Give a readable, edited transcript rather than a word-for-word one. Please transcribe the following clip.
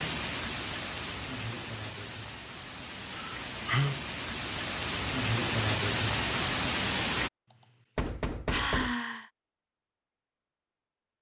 (no speech)